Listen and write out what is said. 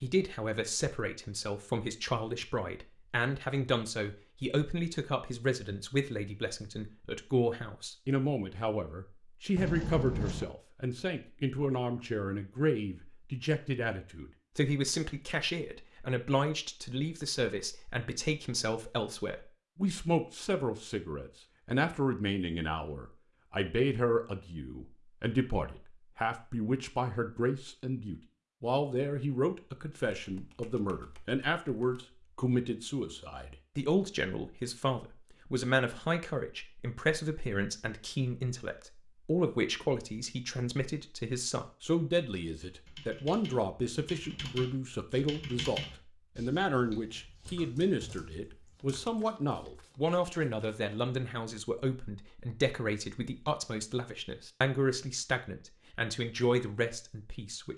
He did, however, separate himself from his childish bride, and, having done so, he openly took up his residence with Lady Blessington at Gore House. In a moment, however, she had recovered herself and sank into an armchair in a grave, dejected attitude. So he was simply cashiered and obliged to leave the service and betake himself elsewhere. We smoked several cigarettes, and after remaining an hour, I bade her adieu and departed, half bewitched by her grace and beauty. While there he wrote a confession of the murder, and afterwards committed suicide. The old general, his father, was a man of high courage, impressive appearance, and keen intellect, all of which qualities he transmitted to his son. So deadly is it that one drop is sufficient to produce a fatal result, and the manner in which he administered it was somewhat novel. One after another their London houses were opened and decorated with the utmost lavishness, languorously stagnant, and to enjoy the rest and peace which